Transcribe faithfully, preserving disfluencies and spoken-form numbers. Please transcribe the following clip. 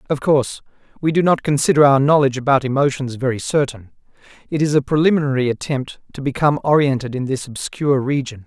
Of course, we do not consider our knowledge about emotions very certain. It is a preliminary attempt to become oriented in this obscure region.